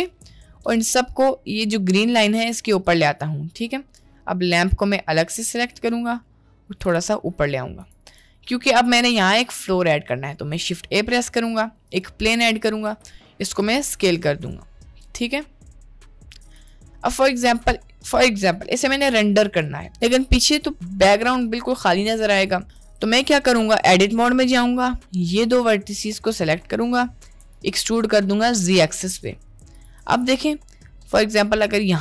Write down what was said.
और इन सबको ये जो ग्रीन लाइन है इसके ऊपर ले आता हूँ। ठीक है, अब लैंप को मैं अलग से सिलेक्ट करूँगा और थोड़ा सा ऊपर ले आऊँगा, क्योंकि अब मैंने यहाँ एक फ्लोर ऐड करना है। तो मैं शिफ्ट ए प्रेस करूँगा, एक प्लेन ऐड करूँगा, इसको मैं स्केल कर दूँगा। ठीक है, अब फॉर एग्जाम्पल इसे मैंने रेंडर करना है, लेकिन पीछे तो बैकग्राउंड बिल्कुल खाली नजर आएगा। तो मैं क्या करूँगा, एडिट मोड में जाऊँगा, ये 2 वर्टिसेस को सिलेक्ट करूँगा, एक्सट्रूड कर दूंगा Z एक्सिस पे। अब देखें फॉर एग्जाम्पल अगर यहाँ